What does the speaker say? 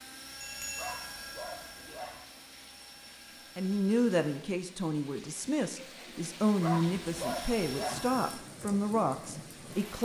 And he knew that in case Tony were dismissed, his own munificent pay would stop from the rocks,